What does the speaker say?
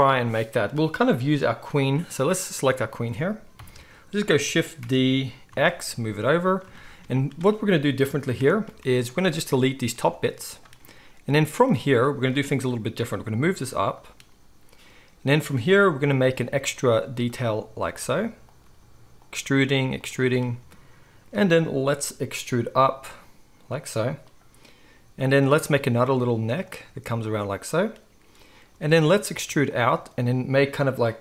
try and make that. We'll kind of use our queen. So let's select our queen here. Just go Shift D, X, move it over. And what we're going to do differently here is we're going to just delete these top bits. And then from here, we're going to do things a little bit different. We're going to move this up. And then from here, we're going to make an extra detail like so. Extruding, extruding. And then let's extrude up like so. And then let's make another little neck that comes around like so. And then let's extrude out and then make kind of like